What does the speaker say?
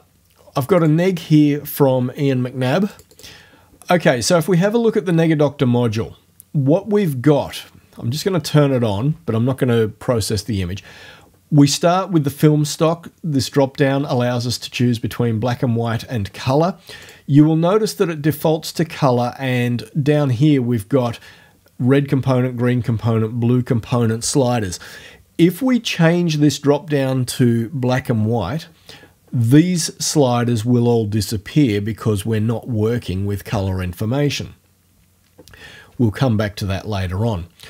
I've got a neg here from Ian McNabb. Okay, so if we have a look at the Negadoctor module, what we've got, I'm just going to turn it on, but I'm not going to process the image. We start with the film stock. This drop down allows us to choose between black and white and color. You will notice that it defaults to color, and down here we've got red component, green component, blue component sliders. If we change this drop down to black and white, these sliders will all disappear because we're not working with color information. We'll come back to that later on.